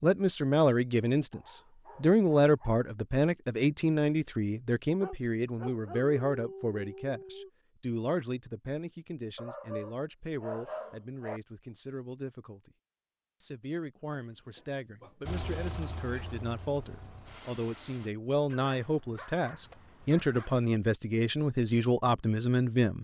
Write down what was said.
Let Mr. Mallory give an instance. During the latter part of the Panic of 1893, there came a period when we were very hard up for ready cash, due largely to the panicky conditions, and a large payroll had been raised with considerable difficulty. Severe requirements were staggering, but Mr. Edison's courage did not falter. Although it seemed a well-nigh hopeless task, he entered upon the investigation with his usual optimism and vim.